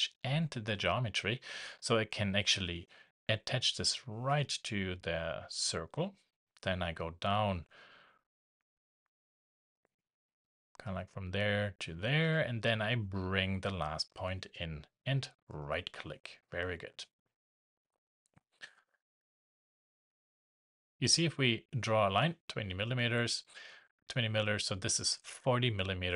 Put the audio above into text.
and the geometry. So I can actually attach this right to the circle. Then I go down kind of like from there to there, and then I bring the last point in and right click. Very good. You see, if we draw a line, 20 millimeters, so this is 40 millimeters.